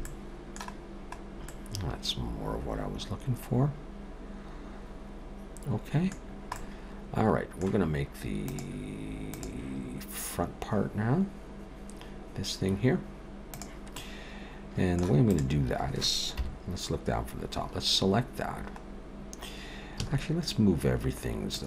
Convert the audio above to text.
That's more of what I was looking for. Okay. All right, we're going to make the front part now. This thing here. And the way I'm going to do that is, let's look down from the top. Let's select that. Actually, let's move everything